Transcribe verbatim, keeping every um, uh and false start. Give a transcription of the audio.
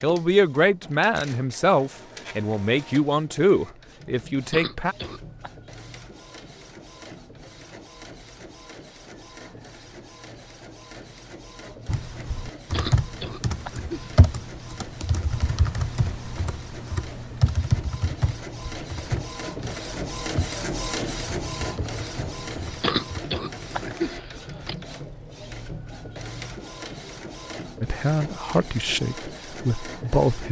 He'll be a great man himself, and will make you one too, if you take pa- It had a hearty shake with both his